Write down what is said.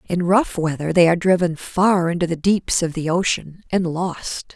In rough weather, they are driven far into the deeps of the ocean and lost.